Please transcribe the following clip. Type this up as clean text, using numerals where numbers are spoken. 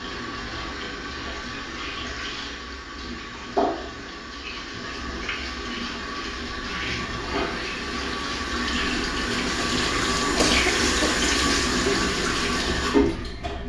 (no speech)